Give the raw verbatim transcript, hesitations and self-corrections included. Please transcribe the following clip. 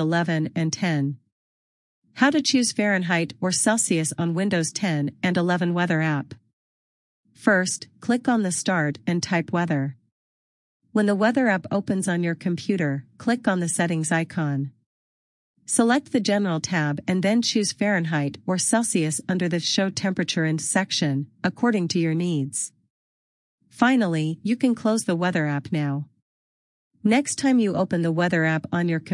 eleven and ten. How to choose Fahrenheit or Celsius on Windows ten and eleven weather app. First, click on the Start and type Weather. When the weather app opens on your computer, click on the Settings icon. Select the General tab and then choose Fahrenheit or Celsius under the Show Temperature in section, according to your needs. Finally, you can close the weather app now. Next time you open the weather app on your computer,